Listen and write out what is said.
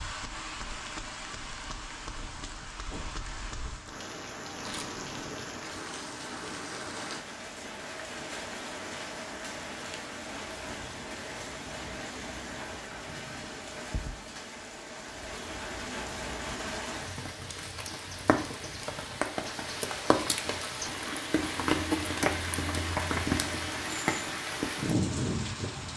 (no speech)